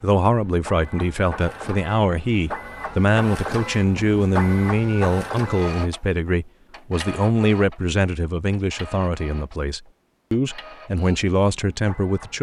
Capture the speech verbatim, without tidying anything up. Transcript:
Though horribly frightened, he felt that, for the hour, he, the man with the Cochin Jew and the menial uncle in his pedigree, was the only representative of English authority in the place. And when she lost her temper with the children,